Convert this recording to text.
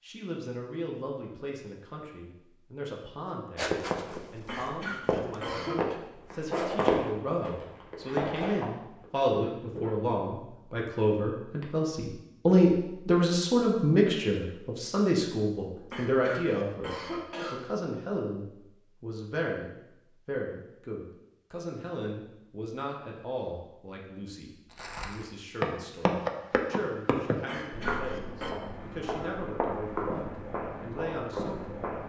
She lives in a real lovely place in the country, and there's a pond there. And Tom, my coach, says he'll teach me to row." So they came in, followed, before long, by Clover and Elsie. Only there was a sort of mixture of Sunday school book in their idea of her, for Cousin Helen was very, very good. Cousin Helen was not at all like Lucy in Mrs. Sherman's story. Sure, she hadn't any legs, because she never went to work at all, and lay on a sofa,